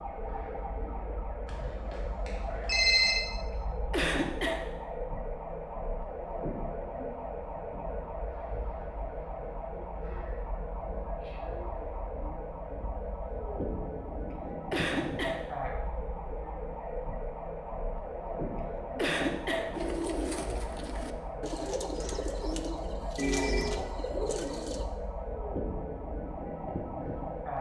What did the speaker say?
(no speech)